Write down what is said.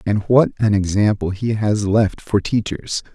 And what an example he has left for teachers.